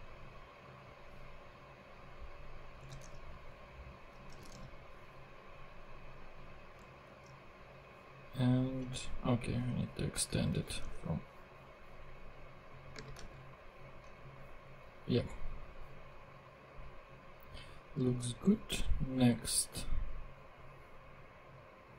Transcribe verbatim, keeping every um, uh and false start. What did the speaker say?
And okay, I need to extend it from, yeah, looks good. Next,